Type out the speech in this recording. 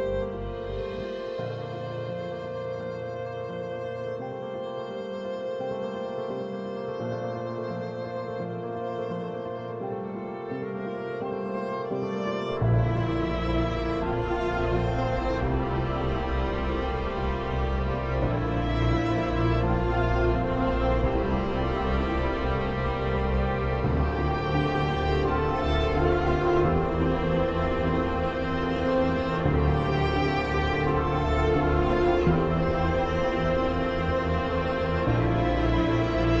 (no speech)